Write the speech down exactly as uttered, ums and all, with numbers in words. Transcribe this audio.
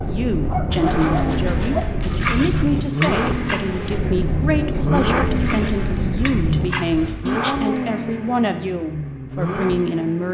You, gentleman of Jove, permit me to say that it would give me great pleasure to sentence you to be hanged, each and every one of you, for bringing in a murder